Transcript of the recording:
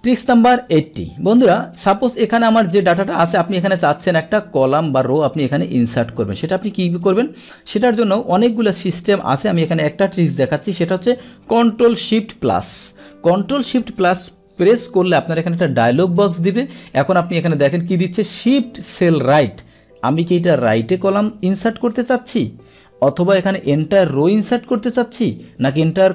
Tricks number 80 বন্ধুরা, suppose এখানে আমার যে ডাটাটা আছে আপনি এখানে চাচ্ছেন একটা কলাম বা রো আপনি এখানে ইনসার্ট করবেন, সেটা আপনি কী করবেন? সেটার জন্য অনেকগুলো সিস্টেম আছে। আমি এখানে একটা ট্রিক্স দেখাচ্ছি, সেটা হচ্ছে control shift plus. Control shift plus press করলে আপনার এখানে একটা ডায়লগ বক্স দিবে। এখন আপনি এখানে দেখেন কি দিচ্ছে, শিফট সেল রাইট। আমি কি এটা রাইটে কলাম ইনসার্ট করতে চাচ্ছি, অথবা এখানে এন্টার রো ইনসার্ট করতে চাচ্ছি, নাকি এন্টার